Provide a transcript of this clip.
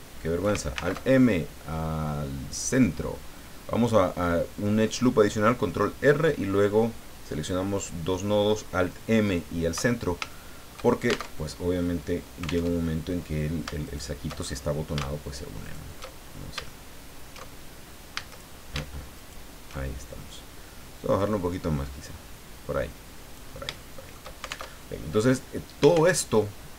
qué vergüenza, Alt M al centro. Vamos a un Edge Loop adicional, Control R, y luego seleccionamos dos nodos, Alt M y al centro, porque pues obviamente llega un momento en que el saquito, si está botonado, pues se une, no sé. Ahí estamos. Voy a bajarlo un poquito más, quizá por ahí. Entonces todo esto